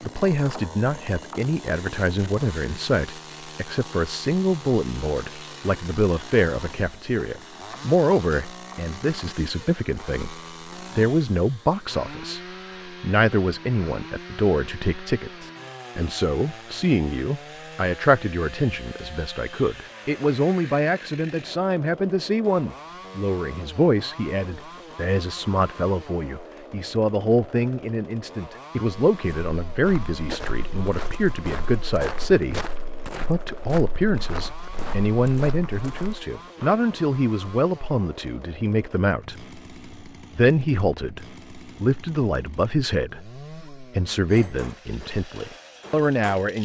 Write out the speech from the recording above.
The playhouse did not have any advertising whatever in sight, except for a single bulletin board, like the bill of fare of a cafeteria. Moreover, and this is the significant thing, there was no box office. Neither was anyone at the door to take tickets. And so, seeing you, I attracted your attention as best I could. It was only by accident that Syme happened to see one. Lowering his voice, he added, "There's a smart fellow for you. He saw the whole thing in an instant." It was located on a very busy street in what appeared to be a good-sized city, but to all appearances, anyone might enter who chose to. Not until he was well upon the two did he make them out. Then he halted, lifted the light above his head, and surveyed them intently. For an hour